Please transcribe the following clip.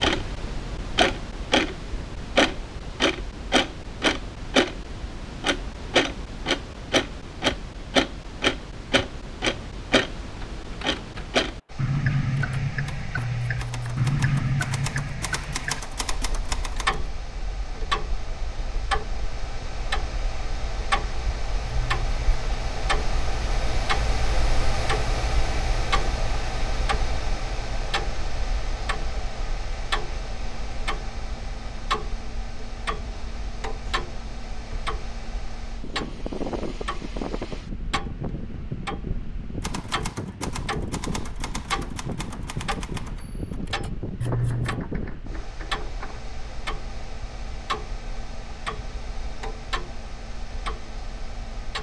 (no speech)